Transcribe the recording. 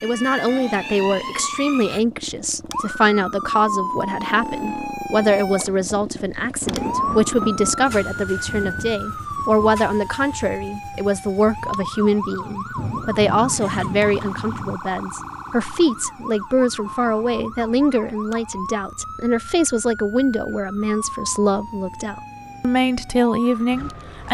It was not only that they were extremely anxious to find out the cause of what had happened, whether it was the result of an accident, which would be discovered at the return of day, or whether, on the contrary, it was the work of a human being, but they also had very uncomfortable beds. Her feet, like birds from far away that linger in light and doubt, and her face was like a window where a man's first love looked out. Remained till evening,